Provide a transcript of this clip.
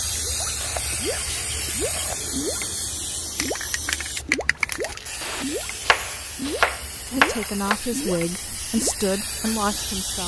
Had taken off his wig and stood and washed himself.